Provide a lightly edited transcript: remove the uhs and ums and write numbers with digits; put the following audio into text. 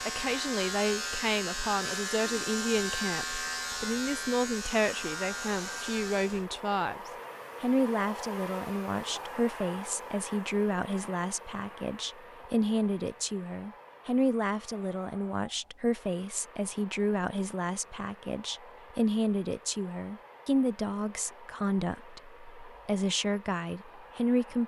Occasionally they came upon a deserted Indian camp, but in this Northern Territory they found few roving tribes. Henry laughed a little and watched her face as he drew out his last package and handed it to her. Henry laughed a little and watched her face as he drew out his last package and handed it to her. Taking the dog's conduct as a sure guide, Henry